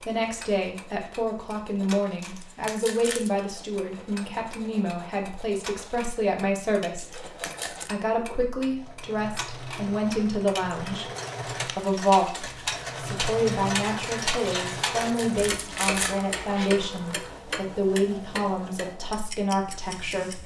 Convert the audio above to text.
The next day, at 4 o'clock in the morning, I was awakened by the steward whom Captain Nemo had placed expressly at my service. I got up quickly, dressed, and went into the lounge of a vault, supported by natural pillars firmly based on granite foundation, like the weighty columns of Tuscan architecture.